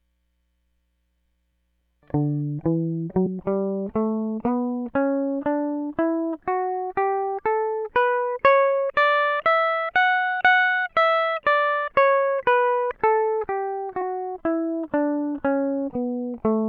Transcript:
(no speech)